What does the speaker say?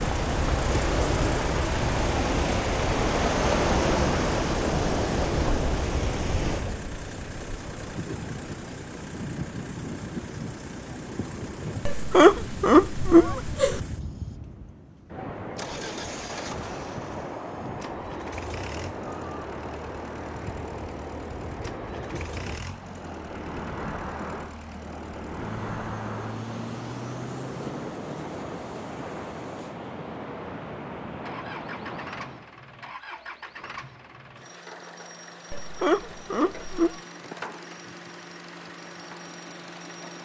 (no speech)